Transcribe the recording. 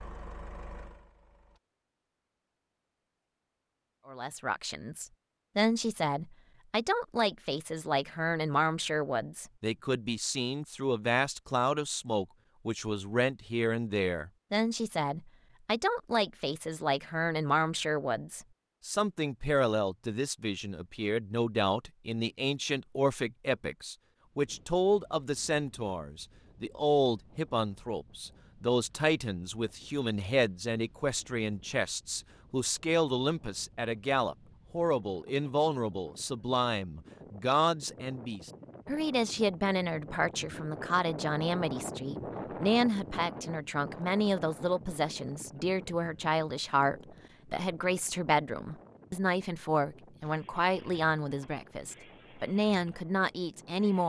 Or less ructions. Then she said, I don't like faces like hern and Marm Sherwood's. They could be seen through a vast cloud of smoke, which was rent here and there. Then she said, I don't like faces like hern and Marm Sherwood's. Something parallel to this vision appeared, no doubt, in the ancient Orphic epics, which told of the centaurs, the old hippanthropes, those titans with human heads and equestrian chests, who scaled Olympus at a gallop, horrible, invulnerable, sublime, gods and beasts. Hurried as she had been in her departure from the cottage on Amity Street, Nan had packed in her trunk many of those little possessions dear to her childish heart that had graced her bedroom, his knife and fork, and went quietly on with his breakfast. But Nan could not eat any more.